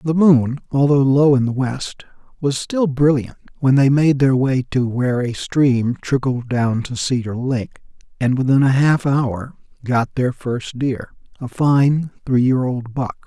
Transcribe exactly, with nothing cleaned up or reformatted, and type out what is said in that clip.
The moon, although low in the west, was still brilliant when they made their way to where a stream trickled down to Cedar Lake, and within a half hour got their first deer, a fine three-year-old buck.